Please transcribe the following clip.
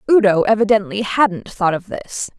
Udo evidently hadn't thought of this.